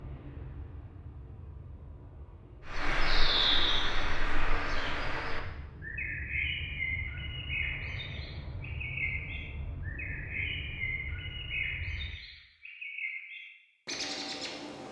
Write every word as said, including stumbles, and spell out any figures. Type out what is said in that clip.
(no speech)